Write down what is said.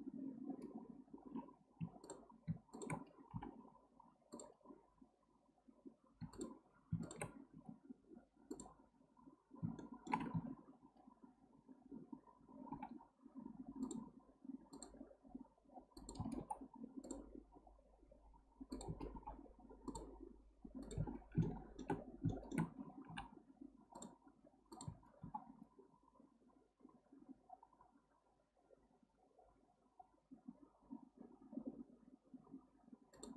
(no speech)